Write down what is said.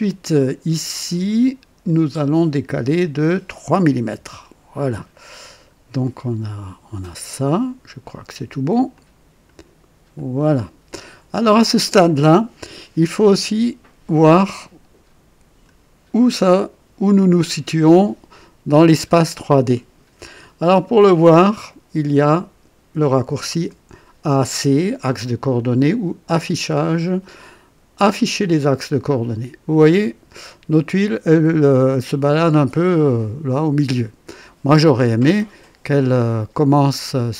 Ensuite, ici, nous allons décaler de 3 mm. Voilà. Donc, on a ça. Je crois que c'est tout bon. Voilà. Alors, à ce stade-là, il faut aussi voir où nous nous situons dans l'espace 3D. Alors, pour le voir, il y a le raccourci AC, axe de coordonnées, ou affichage, afficher les axes de coordonnées. Vous voyez, nos tuiles, elles se baladent un peu là au milieu. Moi, j'aurais aimé qu'elles commencent